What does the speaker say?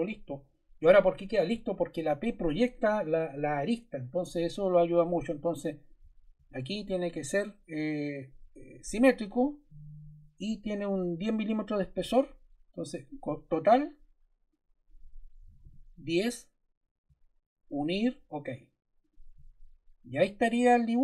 listo. ¿Y ahora por qué queda listo? Porque la P proyecta la arista, entonces eso lo ayuda mucho. Entonces aquí tiene que ser simétrico y tiene un 10 milímetros de espesor. Entonces total 10, unir, ok. Y ahí estaría el dibujo.